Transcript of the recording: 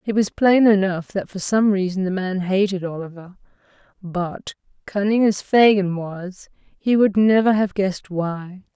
It was plain enough that for some reason the man hated Oliver, but, cunning as Fagin was, he would never have guessed why.